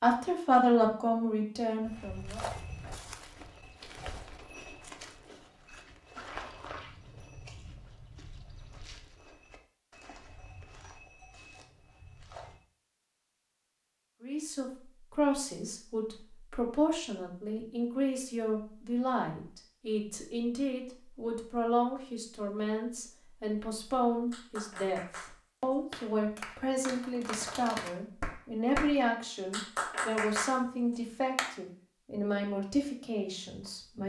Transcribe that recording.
After Father Lobcom returned from work, Wreaths of crosses would proportionately increase your delight. It indeed would prolong his torments and postpone his death. Both were presently discovered. In every action there was something defective in my mortifications.